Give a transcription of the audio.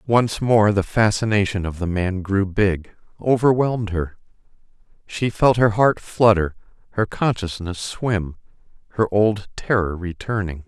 Once more the fascination of the man grew big, overwhelmed her. She felt her heart flutter, her consciousness swim, her old terror returning.